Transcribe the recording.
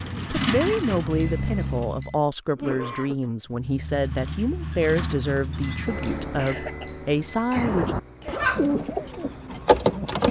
took very nobly the pinnacle of all Scribbler's dreams when he said that human affairs deserved the tribute of a sigh which